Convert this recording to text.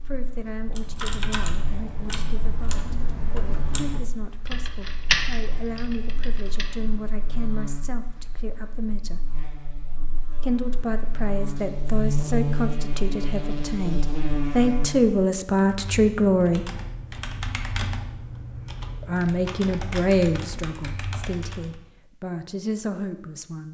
prove that I am altogether wrong and altogether right, or if proof is not possible, pray allow me the privilege of doing what I can myself to clear up the matter." Kindled by the praise that those so constituted have obtained, they too will aspire to true glory. "I am making a brave struggle," said he, "but it is a hopeless one.